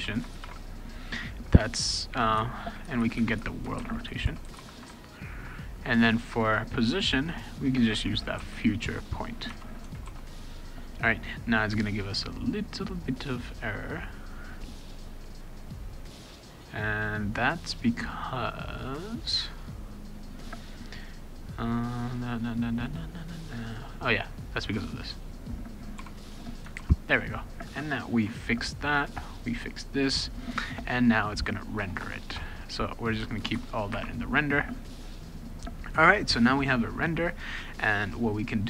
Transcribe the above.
That's and we can get the world rotation. And then for position, we can just use that future point. Alright, now it's gonna give us a little bit of error. And that's because oh yeah, that's because of this. There we go. And now we fixed that, we fixed this, and now it's gonna render it. So we're just gonna keep all that in the render. Alright, so now we have a render, and what we can